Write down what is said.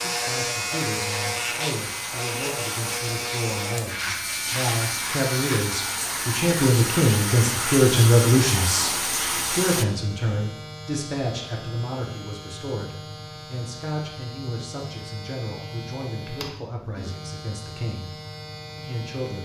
Cavaliers, who championed the king against the Puritan revolutionists. Puritans, in turn, dispatched after the monarchy was restored, and Scotch and English subjects in general who joined in political uprisings against the king, and children